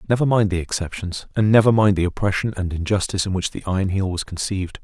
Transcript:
Never mind the exceptions, and never mind the oppression and injustice in which the Iron Heel was conceived.